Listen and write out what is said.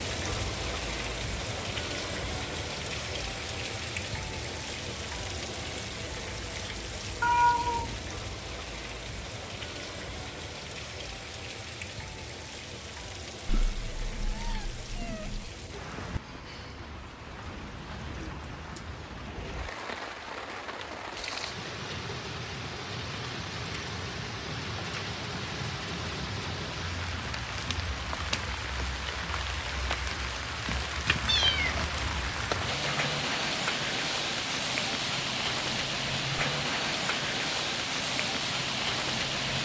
(no speech)